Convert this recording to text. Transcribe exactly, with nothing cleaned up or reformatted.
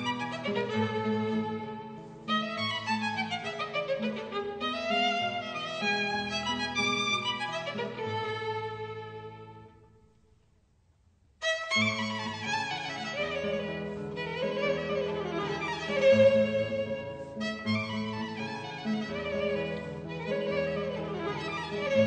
(no speech)